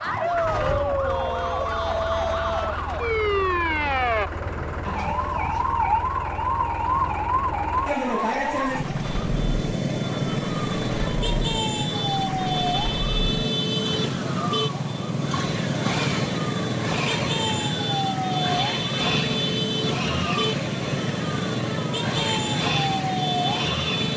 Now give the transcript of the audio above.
(no speech)